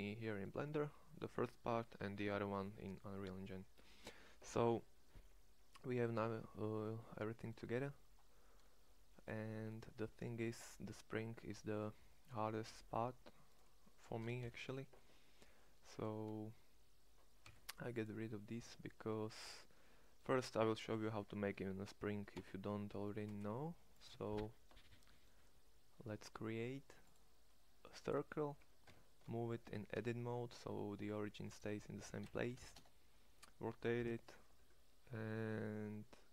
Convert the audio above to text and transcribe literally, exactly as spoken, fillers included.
here in Blender, the first part, and the other one in Unreal Engine. So we have now uh, everything together, and the thing is, the spring is the hardest part for me actually. So I get rid of this because first I will show you how to make even a spring if you don't already know. So let's create a circle, move it in edit mode so the origin stays in the same place, rotate it, and